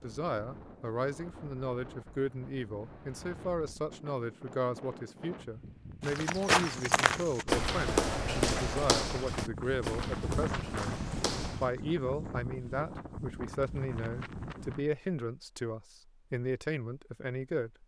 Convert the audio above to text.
Desire, arising from the knowledge of good and evil, insofar as such knowledge regards what is future, may be more easily controlled or quenched than the desire for what is agreeable at the present moment. By evil I mean that which we certainly know to be a hindrance to us in the attainment of any good.